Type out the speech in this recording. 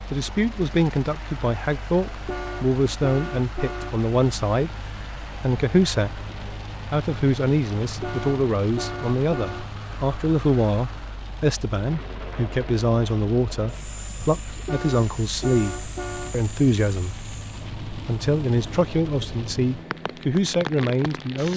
The dispute was being conducted by Hagthorpe, Wolverstone and Pitt on the one side, and Cahusac, out of whose uneasiness it all arose, on the other. After a little while, Esteban, who kept his eyes on the water, plucked at his uncle's sleeve for enthusiasm, until in his truculent obstinacy Cahusac remained the only